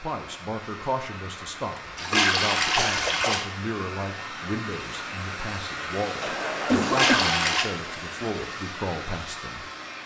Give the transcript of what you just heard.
Twice, Barker cautioned us to stop and wheel about the path in front of mirror-like windows in the passage wall. They flattened on themselves to the floor. We crawled past them.